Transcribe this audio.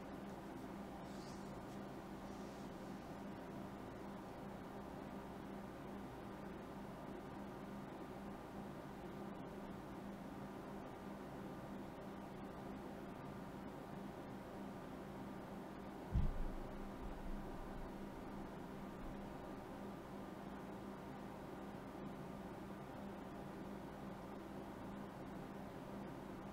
(no speech)